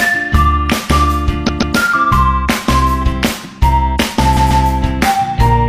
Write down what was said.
(no speech)